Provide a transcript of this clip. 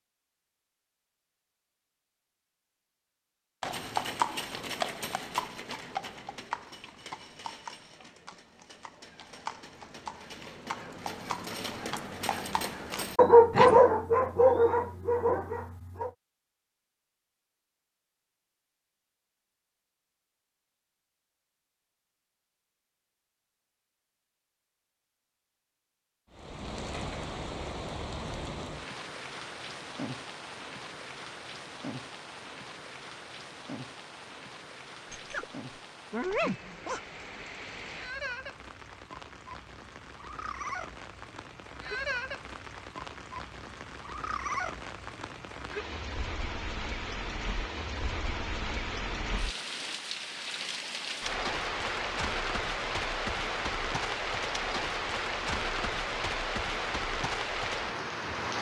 (no speech)